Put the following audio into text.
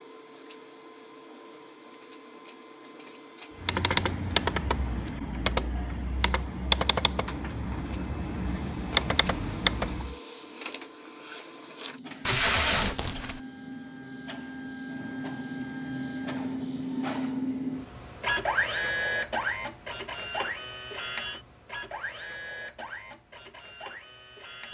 (no speech)